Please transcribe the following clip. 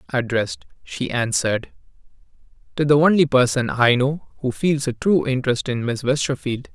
addressed, she answered. To the only person I know who feels a true interest in Miss Westerfield,